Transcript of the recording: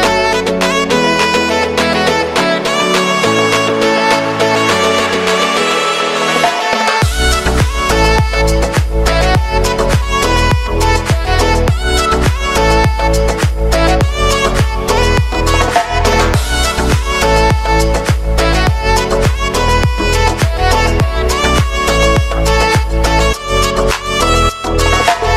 (no speech)